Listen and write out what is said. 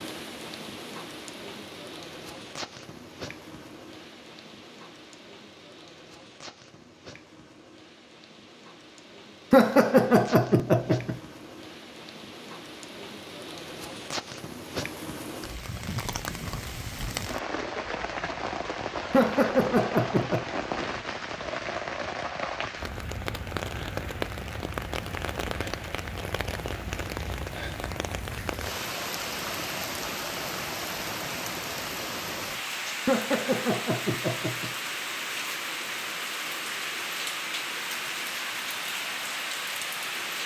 (no speech)